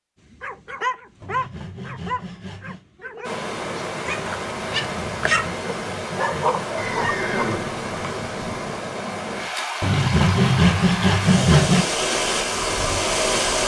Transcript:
(no speech)